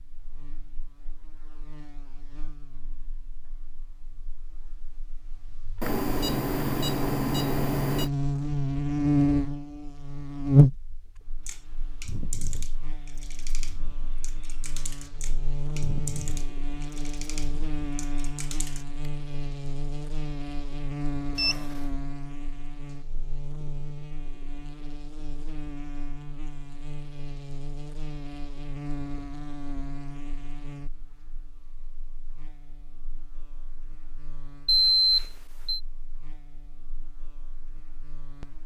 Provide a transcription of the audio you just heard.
(no speech)